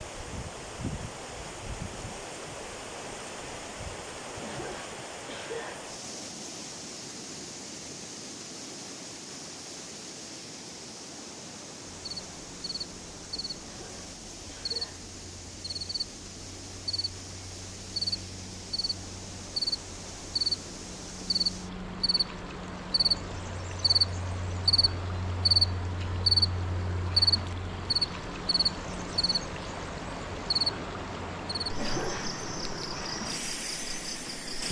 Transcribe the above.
(no speech)